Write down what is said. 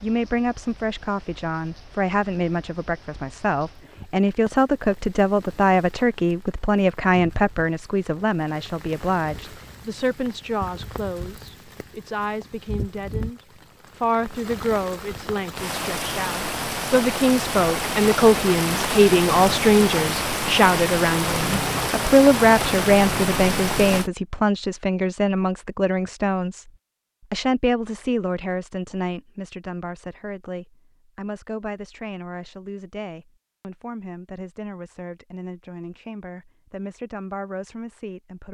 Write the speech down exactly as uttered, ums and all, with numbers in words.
You may bring up some fresh coffee, John, for I haven't made much of a breakfast myself, and if you'll tell the cook to devil the thigh of a turkey with plenty of cayenne pepper and a squeeze of lemon, I shall be obliged." The serpent's jaws closed. Its eyes became deadened. Far through the grove its length was stretched out. So the king's folk and the Colchians, hating all strangers, shouted around him. A thrill of rapture ran through the banker's veins as he plunged his fingers in amongst the glittering stones. "I shan't be able to see Lord Harriston tonight," Mister Dunbar said hurriedly. "I must go by this train or I shall lose a day." To inform him that his dinner was served in an adjoining chamber, that Mister Dunbar rose from his seat and put